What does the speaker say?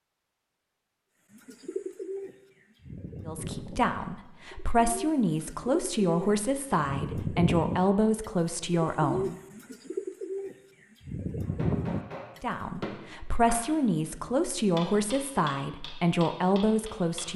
Heels keep down. Press your knees close to your horse's side and your elbows close to your own. Down. Press your knees close to your horse's side and your elbows close to